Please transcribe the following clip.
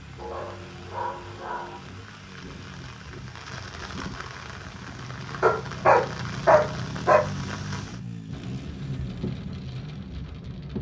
(no speech)